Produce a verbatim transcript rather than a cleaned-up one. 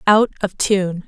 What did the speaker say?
Out of tune.